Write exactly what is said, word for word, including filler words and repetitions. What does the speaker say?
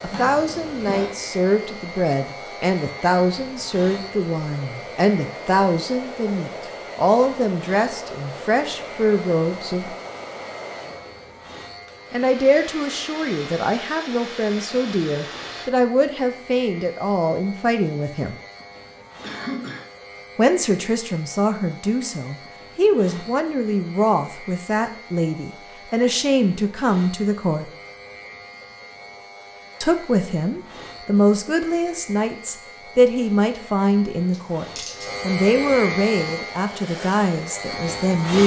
A thousand knights served the bread, and a thousand served the wine, and a thousand the meat, all of them dressed in fresh fur robes of... And I dare to assure you that I have no friend so dear that I would have feigned at all in fighting with him. When Sir Tristram saw her do so, he was wonderly wroth with that lady, and ashamed to come to the court. Took with him the most goodliest knights that he might find in the court, and they were arrayed after the guise that was then used.